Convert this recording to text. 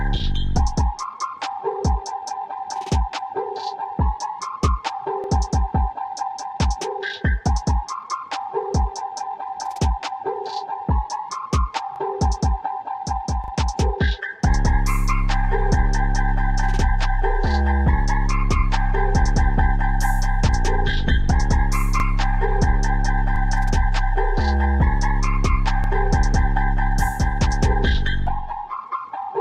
(no speech)